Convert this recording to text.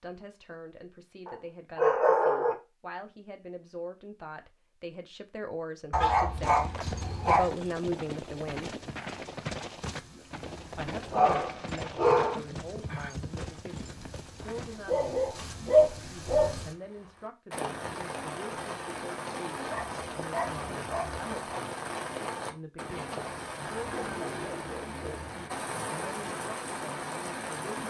Dantes turned and perceived that they had gone out to sea. While he had been absorbed in thought, they had shipped their oars and hoisted sail. The boat was now moving with the wind. I have thought to make an old man in the city, killed an animal, and then instructed them to use the wisdom of the great sea in the beginning.